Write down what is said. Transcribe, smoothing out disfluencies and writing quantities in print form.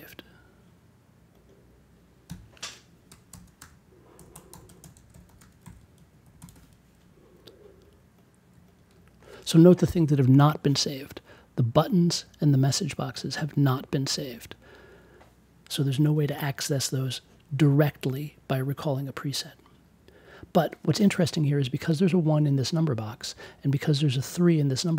So note the things that have not been saved. The buttons and the message boxes have not been saved. So there's no way to access those directly by recalling a preset. But what's interesting here is because there's a 1 in this number box, and because there's a 3 in this number